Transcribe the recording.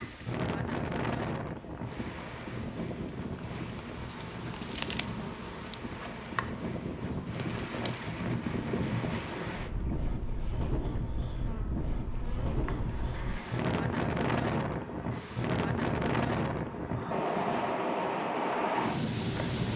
(no speech)